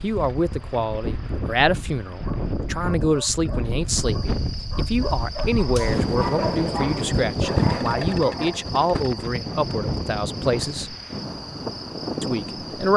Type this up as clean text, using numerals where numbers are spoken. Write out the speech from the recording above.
You are with Equality, or at a funeral, trying to go to sleep when you ain't sleepy. If you are anywhere where it won't do for you to scratch you, why you will itch all over it upward of 1,000 places. It's weak.